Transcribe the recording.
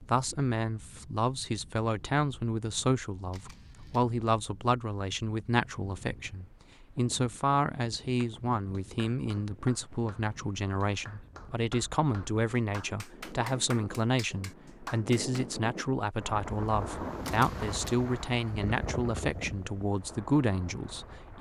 Thus a man loves his fellow townsman with a social love, while he loves a blood relation with natural affection, insofar as he is one with him in the principle of natural generation. But it is common to every nature to have some inclination, and this is its natural appetite or love, without their still retaining a natural affection towards the good angels,